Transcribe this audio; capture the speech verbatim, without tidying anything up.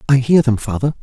I hear them, father.